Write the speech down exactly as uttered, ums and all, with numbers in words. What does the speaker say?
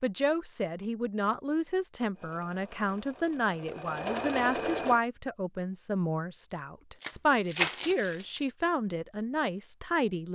But Joe said he would not lose his temper on account of the night it was, and asked his wife to open some more stout. In spite of his years, she found it a nice, tidy